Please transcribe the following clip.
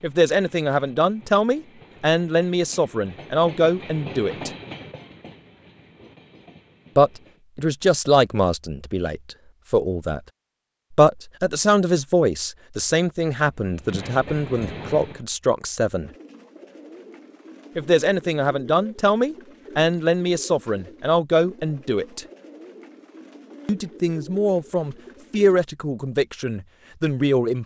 If there's anything I haven't done, tell me, and lend me a sovereign, and I'll go and do it." But it was just like Marston to be late, for all that. But at the sound of his voice, the same thing happened that had happened when the clock had struck 7. "If there's anything I haven't done, tell me, and lend me a sovereign, and I'll go and do it." You did things more from theoretical conviction than real impulse.